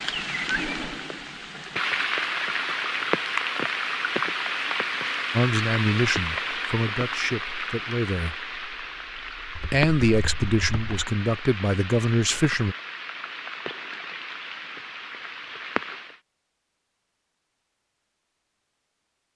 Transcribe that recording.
Arms and ammunition from a Dutch ship that lay there. And the expedition was conducted by the governor's fishermen.